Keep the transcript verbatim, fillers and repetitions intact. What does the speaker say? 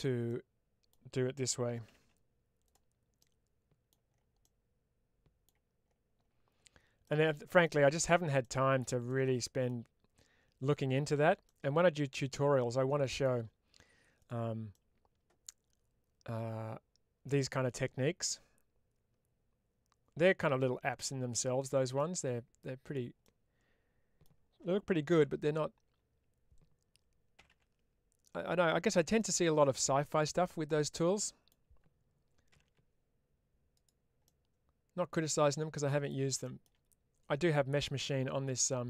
to do it this way. And uh, frankly, I just haven't had time to really spend looking into that. And when I do tutorials, I want to show um, uh, these kind of techniques. They're kind of little apps in themselves, those ones. They're, they're pretty, they look pretty good, but they're not, I, I know, I guess I tend to see a lot of sci-fi stuff with those tools. Not criticizing them because I haven't used them. I do have Mesh Machine on this um,